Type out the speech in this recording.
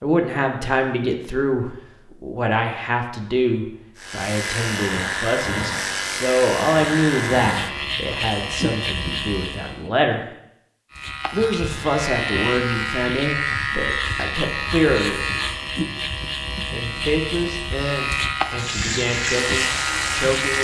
I wouldn't have time to get through what I have to do if I attended lessons, so all I knew was that it had something to do with that letter. There was a fuss afterward and found out, but I kept clear of it. And faithless, then, as she began choking